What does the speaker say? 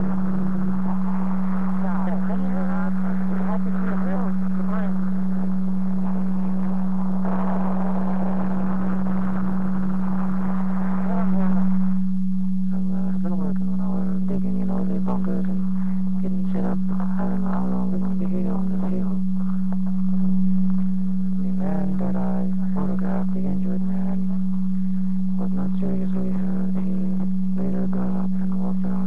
(no speech)